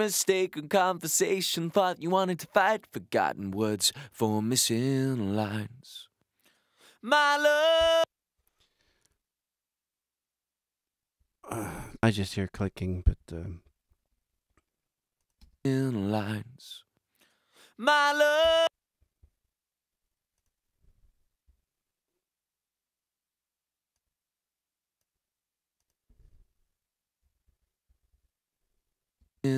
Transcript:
Mistaken conversation, thought you wanted to fight. Forgotten words for missing lines. My love. I just hear clicking, but in lines. My love.